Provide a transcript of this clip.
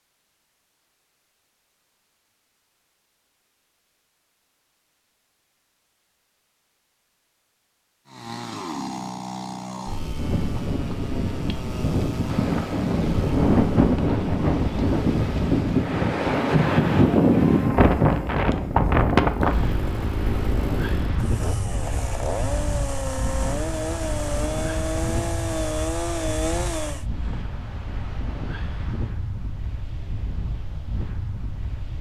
(no speech)